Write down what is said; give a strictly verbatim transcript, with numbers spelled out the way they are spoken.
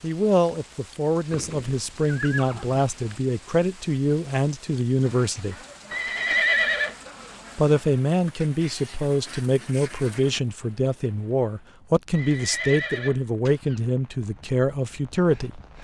He will, if the forwardness of his spring be not blasted, be a credit to you and to the university. But if a man can be supposed to make no provision for death in war, what can be the state that would have awakened him to the care of futurity?